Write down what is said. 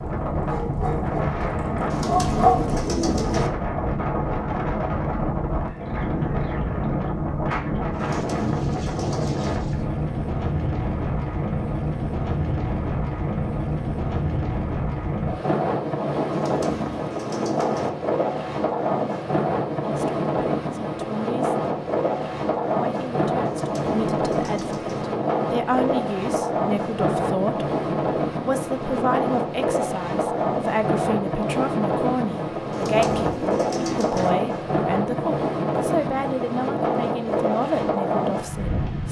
only use, Nekhludoff thought, was the providing of exercise for Agrafena Petrovna Korny, the gatekeeper, the boy, and the cook. So badly that no one could make anything of it, Nekhludoff said.